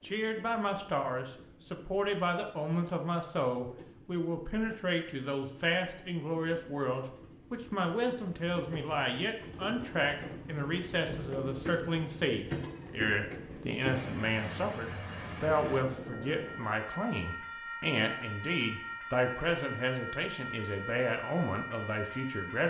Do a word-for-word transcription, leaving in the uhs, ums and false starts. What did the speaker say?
Cheered by my stars, supported by the omens of my soul, we will penetrate to those vast and glorious worlds which my wisdom tells me lie yet untracked in the recesses of the circling sea, ere the innocent man suffered. Thou wilt forget my claim, and, indeed, thy present hesitation is a bad omen of thy future gratitude.